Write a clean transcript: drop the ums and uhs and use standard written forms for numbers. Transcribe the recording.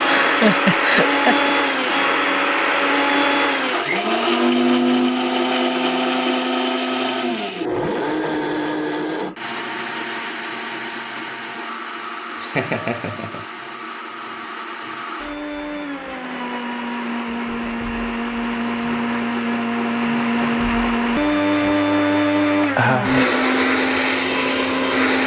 (no speech)